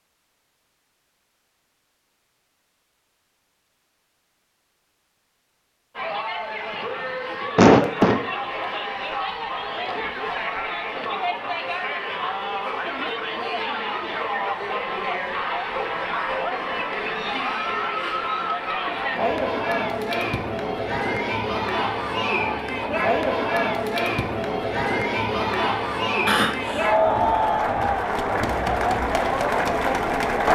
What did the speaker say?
(no speech)